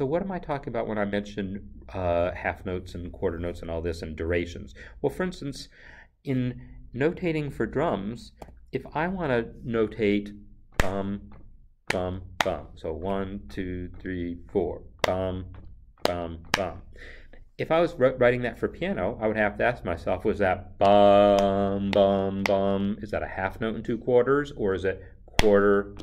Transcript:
So what am I talking about when I mention half notes and quarter notes and all this and durations? Well, for instance, in notating for drums, if I want to notate bum, bum, bum, so 1, 2, 3, 4, bum, bum, bum. If I was writing that for piano, I would have to ask myself, was that bum, bum, bum? Is that a half note and 2 quarters, or is it quarter,